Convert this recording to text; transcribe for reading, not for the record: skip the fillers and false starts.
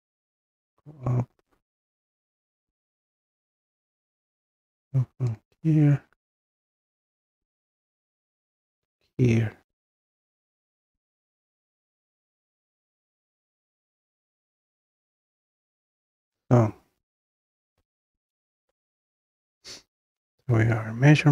Go up. Go from here. Here. So we are measuring.